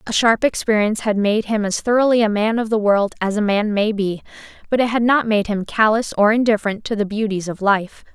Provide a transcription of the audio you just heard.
A sharp experience had made him as thoroughly a man of the world as a man may be, but it had not made him callous or indifferent to the beauties of life.